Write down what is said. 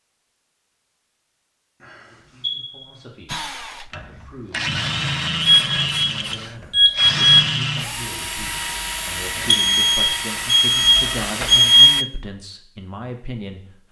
Teaching philosophy, I can prove. To God and omnipotence, in my opinion,